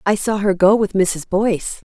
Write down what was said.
I saw her go with Mrs. Boyce.